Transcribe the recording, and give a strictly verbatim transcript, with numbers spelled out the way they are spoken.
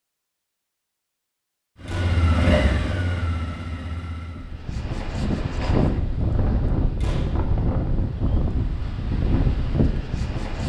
(no speech)